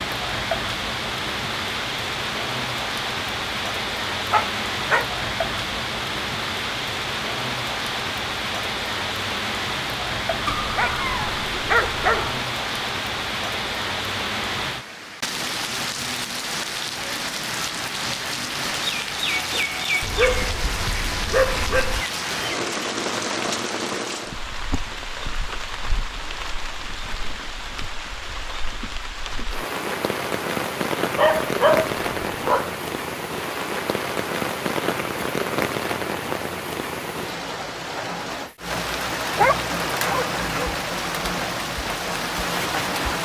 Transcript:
(no speech)